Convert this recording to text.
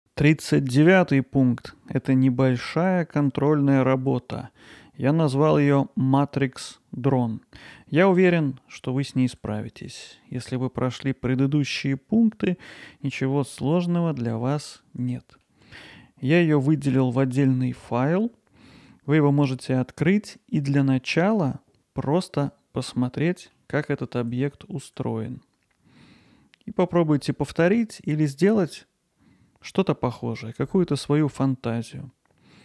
39-й пункт – это небольшая контрольная работа. Я назвал ее Matrix Drone. Я уверен, что вы с ней справитесь. Если вы прошли предыдущие пункты, ничего сложного для вас нет. Я ее выделил в отдельный файл. Вы его можете открыть и для начала просто посмотреть, как этот объект устроен. И попробуйте повторить или сделать что-то похожее, какую-то свою фантазию.